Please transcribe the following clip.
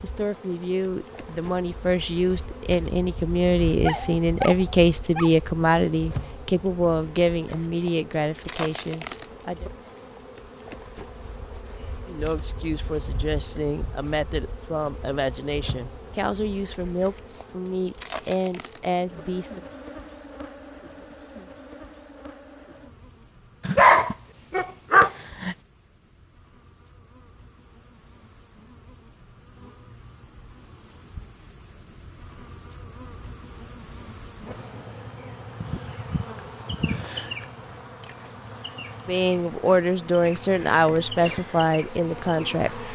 Historically viewed, the money first used in any community is seen in every case to be a commodity capable of giving immediate gratification. No excuse for suggesting a method from imagination. Cows are used for milk, for meat, and as beasts. Obeying of orders during certain hours specified in the contract.